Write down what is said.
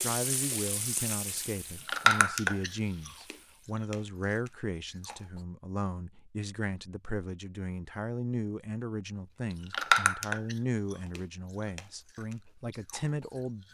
Strive as he will, he cannot escape it, unless he be a genius, one of those rare creations to whom alone is granted the privilege of doing entirely new and original things in entirely new and original ways. Like a timid old